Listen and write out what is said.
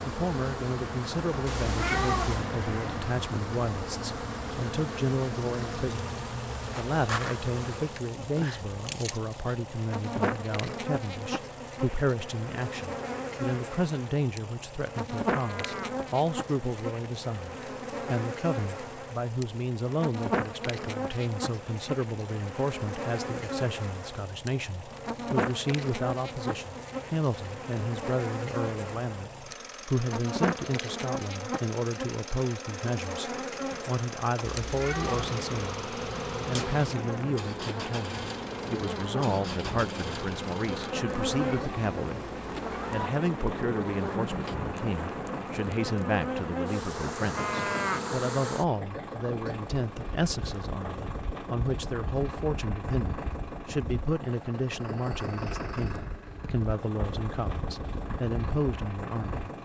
The former gained a considerable advantage at Midfield over a detachment of royalists, and took General Goring prisoner. The latter obtained the victory at Gainsborough over a party commanded by the gallant Cavendish, who perished in the action; but in the present danger which threatened their cause, all scruples were laid aside, and the Covenant, by whose means alone they could expect to obtain so considerable a reinforcement as the accession of the Scottish nation, was received without opposition. Hamilton and his brother the earl of Lanark, who had been sent into Scotland in order to oppose these measures, wanted either authority or sincerity, and passively yielded to the tone. It was resolved that Hertford and Prince Maurice should proceed with the cavalry, and having procured a reinforcement from the king, should hasten back to the relief of their friends. But above all, they were intent that Essex's army, on which their whole fortune depended, should be put in a condition of marching against the king, weakened by the Lords and Commons, and imposed on their army.